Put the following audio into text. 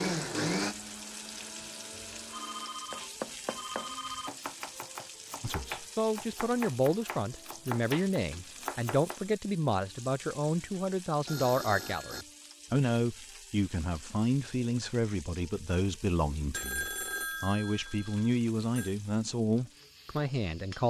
So just put on your boldest front, remember your name, and don't forget to be modest about your own $200,000 art gallery. Oh no, you can have fine feelings for everybody but those belonging to you. I wish people knew you as I do, that's all. My hand and call